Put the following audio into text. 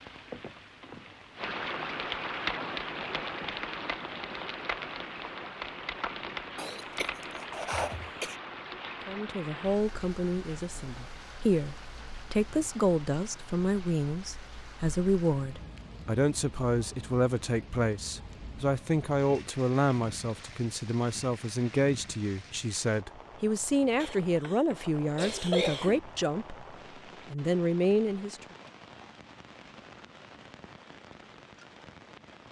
Until the whole company is assembled. Here, take this gold dust from my wings as a reward. I don't suppose it will ever take place, but I think I ought to allow myself to consider myself as engaged to you, she said. He was seen after he had run a few yards to make a great jump, and then remain in his tree.